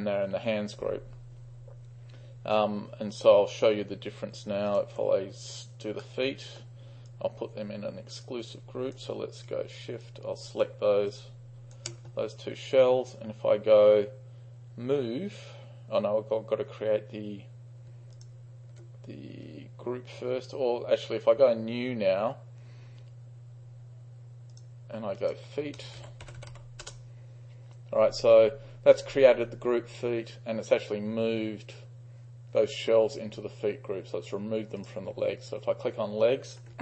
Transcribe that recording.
there in the hands group. And so I'll show you the difference now. If I do the feet, I'll put them in an exclusive group. So let's go Shift, I'll select those two shells, and if I go move, oh no, I've got to create the group first, or actually if I go new now and I go feet, alright, so that's created the group feet, and it's actually moved those shells into the feet group, so it's removed them from the legs. So if I click on legs,